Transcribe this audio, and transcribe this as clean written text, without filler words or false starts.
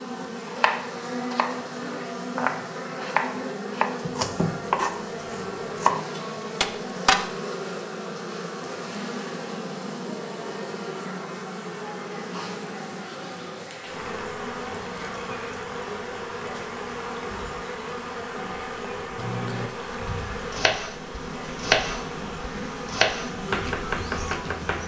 (no speech)